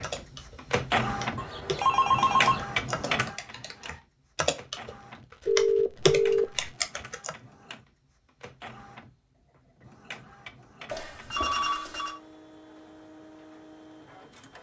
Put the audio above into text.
(no speech)